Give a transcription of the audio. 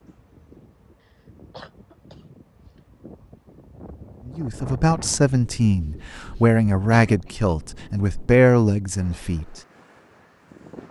Youth of about 17, wearing a ragged kilt and with bare legs and feet.